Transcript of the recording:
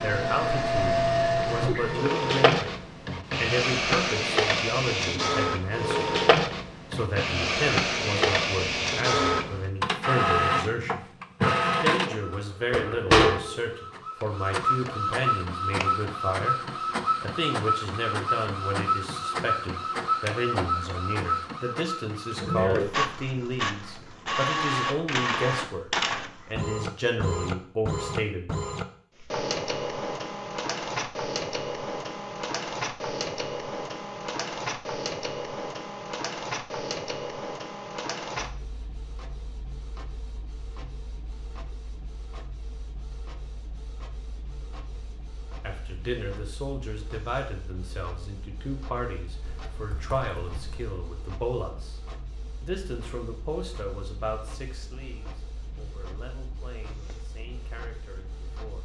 Their altitude was but little greater, and every purpose of geology had been answered, so that the attempt was not worth the hazard of any further exertion. Danger was very little, it is certain, for my two companions made a good fire, a thing which is never done when it is suspected that Indians are near. The distance is called 15 leagues, but it is only guesswork, and is generally overstated. After dinner, the soldiers divided themselves into two parties for a trial of skill with the bolas. The distance from the posta was about 6 leagues over a level plain with the same character as before.